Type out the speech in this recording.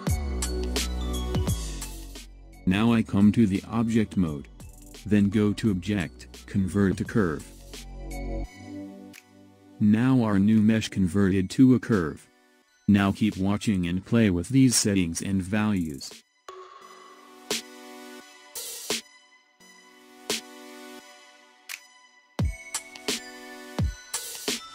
Now I come to the object mode. Then go to Object, Convert to Curve. Now our new mesh converted to a curve. Now keep watching and play with these settings and values.